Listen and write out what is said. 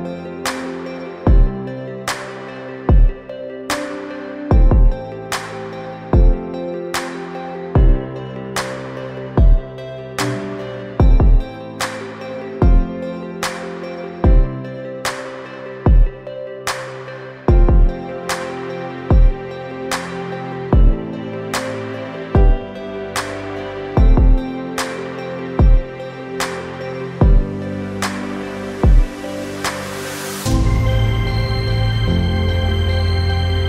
(no speech)